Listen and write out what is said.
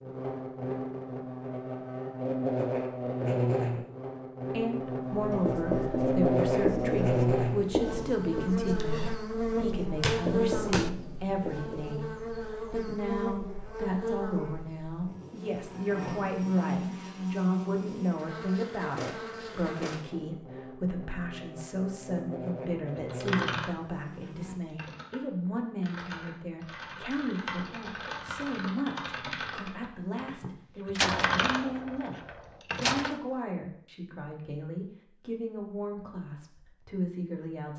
And, moreover, there were certain treaties which should still be continued. He could make others see everything. But now, that's all over now. Yes, you're quite right. John wouldn't know a thing about it, broke in Keith, with a passion so sudden and bitter that Susan fell back in dismay. Even one man counted there, counted for so much, till at the last there was just one man left. John McGuire, she cried gaily, giving a warm clasp to his eagerly outstretched